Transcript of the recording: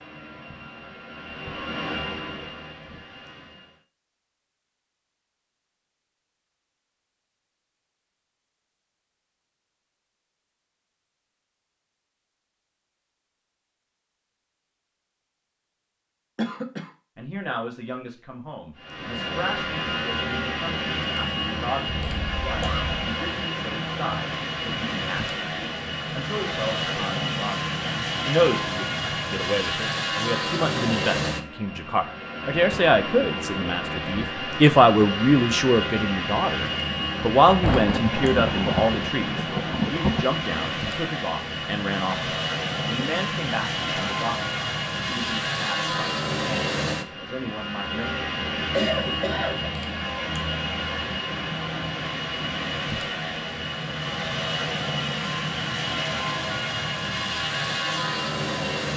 And here now is the youngest come home, and his harassed auntie was making fun of him, asking for dog food and blood, and Grizzly said inside that he's nasty, until he felt on Robin. He knows he can get away with it, and we have too much of an investment in King Jakar. I dare say I could, said the Master Thief, if I were really sure of getting your daughter. But while he went and peered up into all the trees, the youth jumped down and took his off and ran off with him. When the man came back and found his daughter, he was in a sad plight, as anyone might know.